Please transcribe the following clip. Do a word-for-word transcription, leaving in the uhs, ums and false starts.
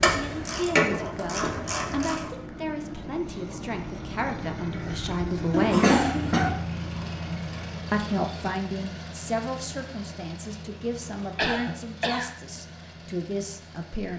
He is feeling it well, and I think there is plenty of strength of character under her shy little ways. I help finding several circumstances to give some appearance of justice to this appearance.